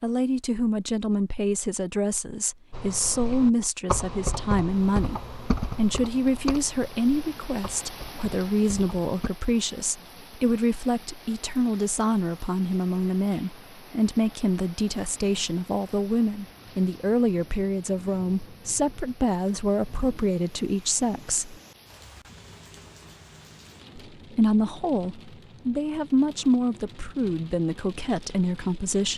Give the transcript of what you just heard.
A lady to whom a gentleman pays his addresses is sole mistress of his time and money, and should he refuse her any request, whether reasonable or capricious, it would reflect eternal dishonor upon him among the men, and make him the detestation of all the women. In the earlier periods of Rome, separate baths were appropriated to each sex, and on the whole, they have much more of the prude than the coquette in their composition.